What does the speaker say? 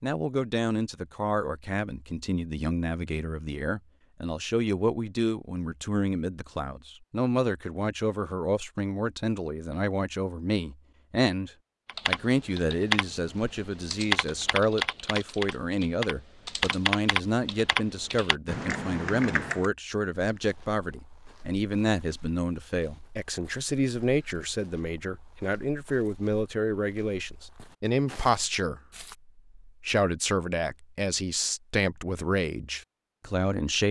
Now we'll go down into the car or cabin, continued the young navigator of the air, and I'll show you what we do when we're touring amid the clouds. No mother could watch over her offspring more tenderly than I watch over me, and I grant you that it is as much of a disease as scarlet, typhoid, or any other, but the mind has not yet been discovered that can find a remedy for it short of abject poverty, and even that has been known to fail. Eccentricities of nature, said the Major, cannot interfere with military regulations. An imposture, shouted Servadac as he stamped with rage. Cloud and shade